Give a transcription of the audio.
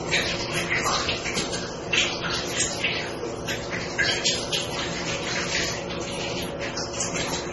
(no speech)